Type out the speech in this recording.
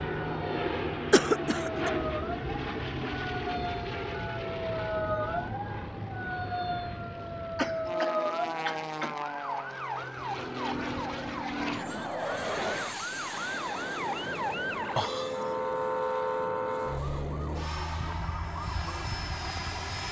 (no speech)